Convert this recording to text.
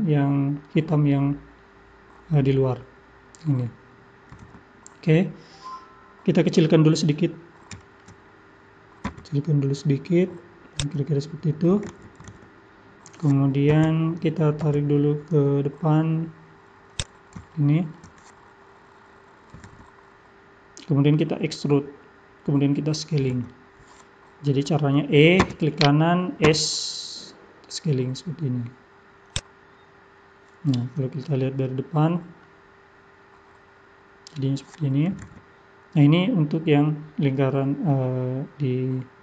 yang hitam yang di luar ini. Oke, kita kecilkan dulu sedikit, kira-kira seperti itu. Kemudian kita tarik dulu ke depan ini, kemudian kita extrude, kemudian kita scaling. Jadi caranya klik kanan, S, scaling seperti ini. Nah, kalau kita lihat dari depan, jadi seperti ini. Nah, ini untuk yang lingkaran di